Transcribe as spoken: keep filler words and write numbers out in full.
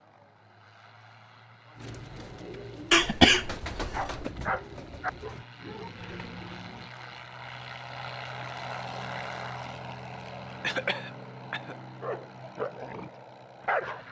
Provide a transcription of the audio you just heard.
(no speech)